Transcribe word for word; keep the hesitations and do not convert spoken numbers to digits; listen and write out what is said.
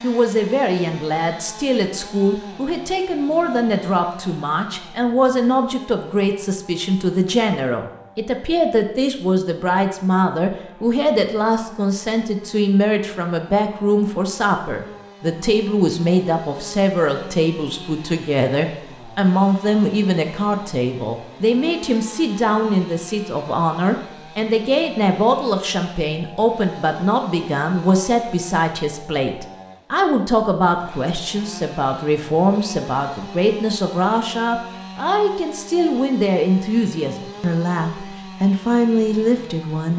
He was a very young lad, still at school, who had taken more than a drop too much and was an object of great suspicion to the general. It appeared that this was the bride's mother, who had at last consented to emerge from a back room for supper. The table was made up of several tables put together, among them even a card table. They made him sit down in the seat of honor, and again a bottle of champagne, opened but not begun, was set beside his plate. I would talk about questions, about reforms, about the greatness of Russia. I can still win their enthusiasm. Her laughed, and finally lifted one